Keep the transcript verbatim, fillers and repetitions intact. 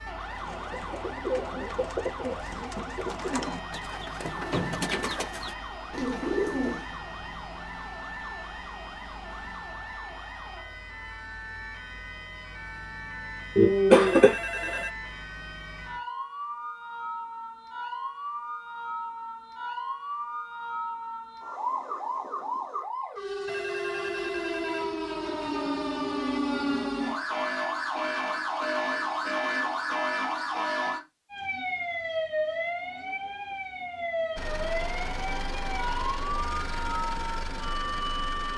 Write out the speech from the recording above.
(no speech)